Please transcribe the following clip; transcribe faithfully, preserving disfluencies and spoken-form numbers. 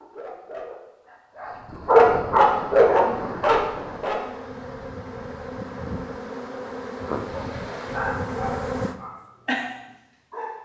(no speech)